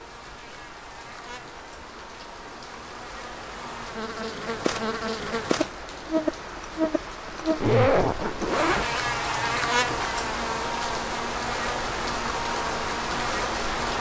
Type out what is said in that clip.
(no speech)